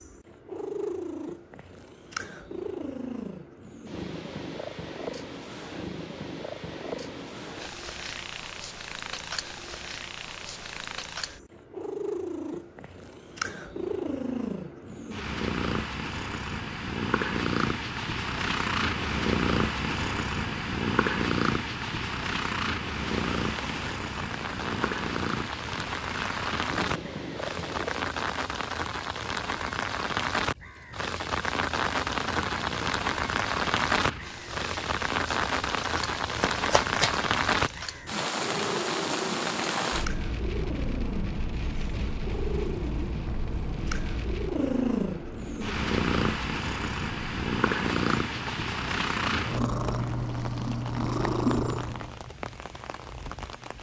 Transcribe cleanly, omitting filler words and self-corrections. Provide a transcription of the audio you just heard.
(no speech)